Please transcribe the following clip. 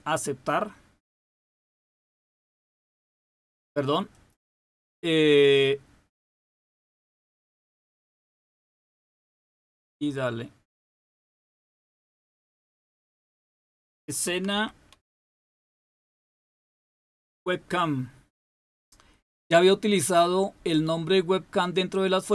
aceptar. Perdón. Y dale. Escena. Webcam. Ya había utilizado el nombre webcam dentro de las